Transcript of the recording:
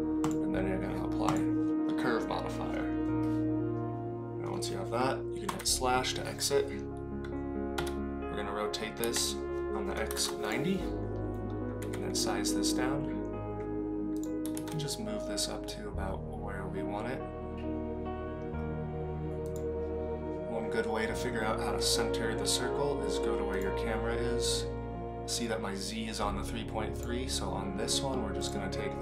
And then you're going to apply the curve modifier. Now once you have that, you can hit slash to exit. We're going to rotate this on the X90, and then size this down. And just move this up to about where we want it. One good way to figure out how to center the circle is go to where your camera is. See that my Z is on the 3.3, so on this one we're just going to take